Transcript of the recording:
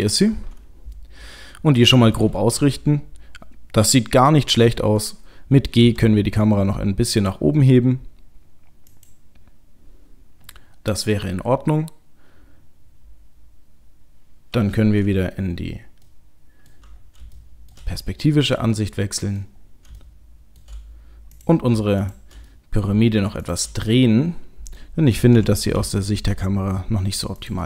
Esse und die schon mal grob ausrichten. Das sieht gar nicht schlecht aus. Mit G können wir die Kamera noch ein bisschen nach oben heben. Das wäre in Ordnung. Dann können wir wieder in die perspektivische Ansicht wechseln und unsere Pyramide noch etwas drehen, denn ich finde, dass sie aus der Sicht der Kamera noch nicht so optimal